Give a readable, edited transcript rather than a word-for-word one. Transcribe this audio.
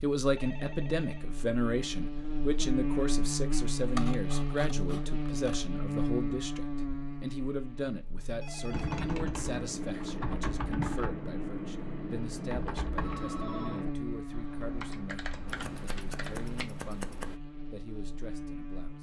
It was like an epidemic of veneration, which in the course of 6 or 7 years gradually took possession of the whole district, and he would have done it with that sort of inward satisfaction which is conferred by virtue, been established by the testimony of 2 or 3 carters who met him as he was carrying a bundle, that he was dressed in a blouse.